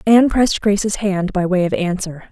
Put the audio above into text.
Anne pressed Grace's hand by way of answer.